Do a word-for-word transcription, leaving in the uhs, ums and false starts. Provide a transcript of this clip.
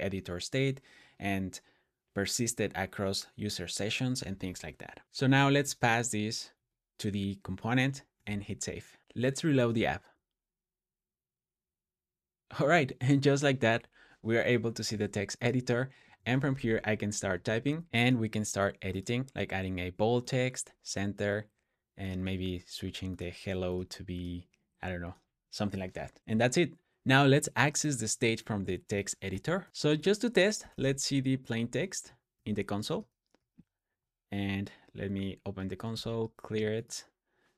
editor state and persisted across user sessions and things like that. So now let's pass this to the component and hit save. Let's reload the app. All right, and just like that, we are able to see the text editor. And from here, I can start typing and we can start editing, like adding a bold text, center, and maybe switching the hello to be, I don't know, something like that. And that's it. Now let's access the state from the text editor. So just to test, let's see the plain text in the console. And let me open the console, clear it.